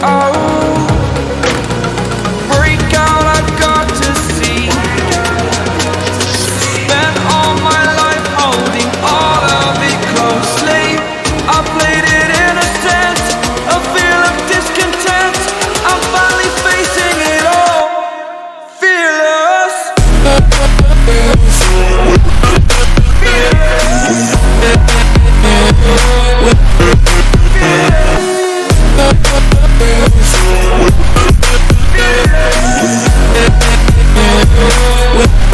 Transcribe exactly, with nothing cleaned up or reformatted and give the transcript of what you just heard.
(no speech)